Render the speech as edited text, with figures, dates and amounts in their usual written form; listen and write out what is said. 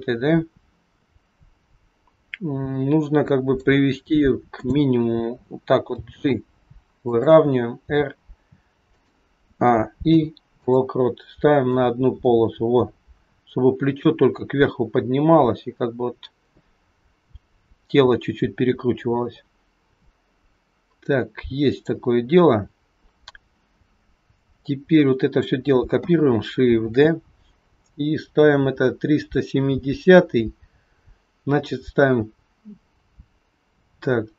да? Нужно как бы привести ее к минимуму. Вот так вот G выравниваем, R, и локрот ставим на одну полосу, вот, чтобы плечо только кверху поднималось и как бы вот тело чуть-чуть перекручивалось. Так, есть такое дело. Теперь вот это все дело копируем, Shift-D, и ставим это 370, значит ставим, так,